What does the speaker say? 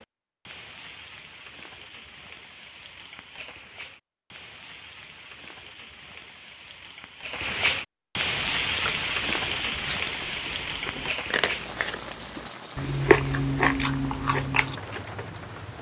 (no speech)